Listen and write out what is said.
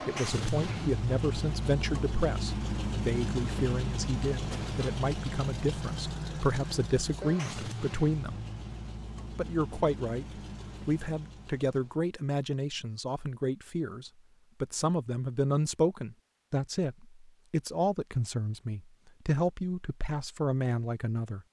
It was a point he had never since ventured to press, vaguely fearing as he did that it might become a difference, perhaps a disagreement, between them. But you're quite right. We've had together great imaginations, often great fears, but some of them have been unspoken. That's it. It's all that concerns me, to help you to pass for a man like another.